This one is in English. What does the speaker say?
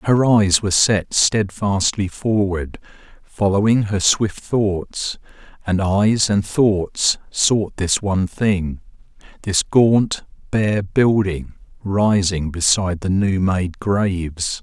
Her eyes were set steadfastly forward, following her swift thoughts, and eyes and thoughts sought this one thing, this gaunt, bare building rising beside the new-made graves.